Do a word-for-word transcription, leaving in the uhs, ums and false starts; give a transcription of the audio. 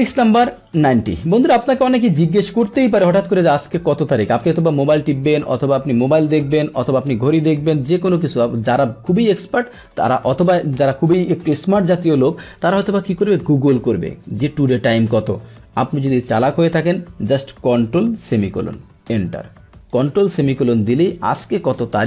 Next number ninety. বন্ধুরা আপনাকে অনেকে জিজ্ঞেস করতেই পারে হঠাৎ করে যে আজকে কত তারিখ। আপনি অথবা মোবাইল টিপবেন, অথবা আপনি মোবাইল দেখবেন, অথবা আপনি ঘড়ি দেখবেন, যে কোনো কিছু। যারা খুবই এক্সপার্ট তারা, অথবা যারা খুবই একটু স্মার্ট জাতীয় লোক, তারা হয়তো বা কী করবে, গুগল করবে যে টুডে টাইম কত। আপনি যদি চালাক হয়ে থাকেন, just control semicolon enter, control semicolon দিলেই আজকে কত তারিখ